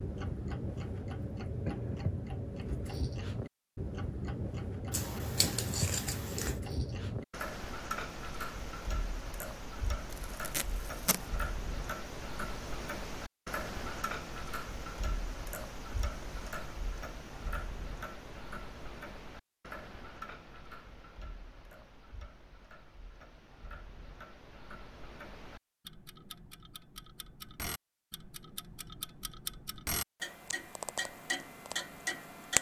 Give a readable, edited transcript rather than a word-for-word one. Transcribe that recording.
(no speech)